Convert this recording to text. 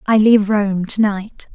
I leave Rome tonight.